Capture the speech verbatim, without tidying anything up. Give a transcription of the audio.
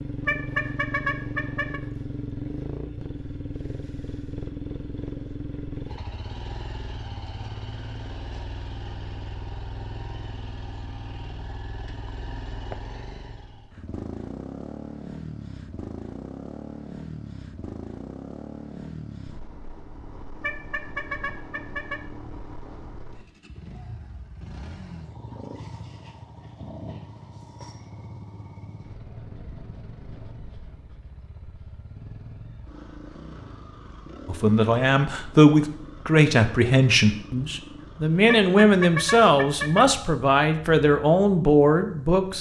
Often that I am, though with great apprehension. The men and women themselves must provide for their own board, books,